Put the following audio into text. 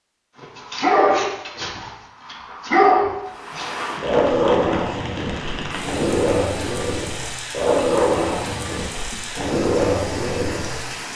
(no speech)